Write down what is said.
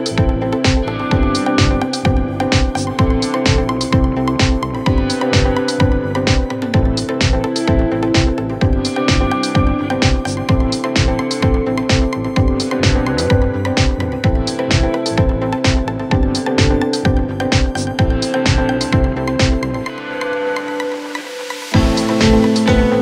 (no speech)